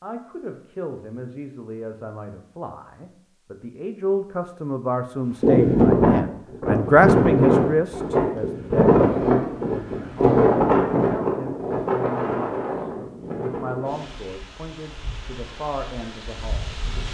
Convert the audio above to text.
I could have killed him as easily as I might a fly, but the age-old custom of Barsoom stayed my hand, and grasping his wrist as the dead with my longsword pointed to the far end of the hall.